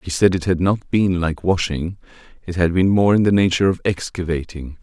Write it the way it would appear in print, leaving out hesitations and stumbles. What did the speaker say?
He said it had not been like washing, it had been more in the nature of excavating.